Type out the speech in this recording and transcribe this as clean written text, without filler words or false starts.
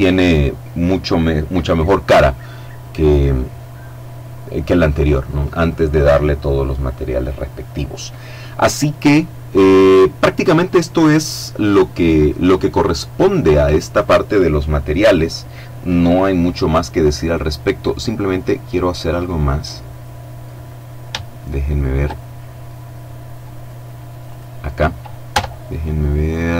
tiene mucha mejor cara que el anterior, ¿no? Antes de darle todos los materiales respectivos. Así que prácticamente esto es lo que corresponde a esta parte de los materiales. No hay mucho más que decir al respecto. Simplemente quiero hacer algo más. Déjenme ver acá. Déjenme ver.